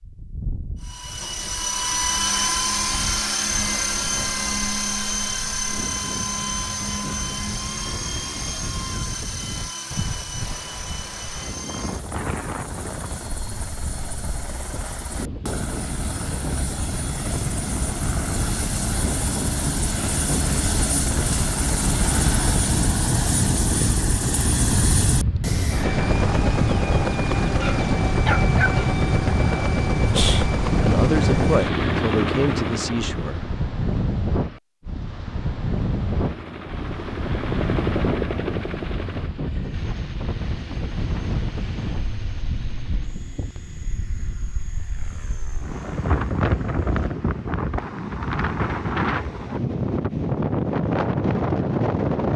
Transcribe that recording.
Until they came to the seashore.